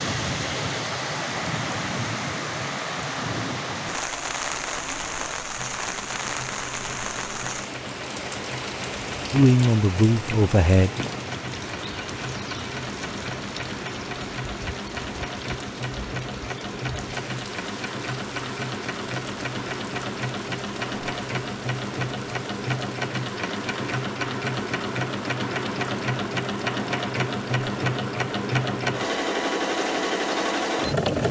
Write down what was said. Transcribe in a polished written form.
Viewing on the roof overhead,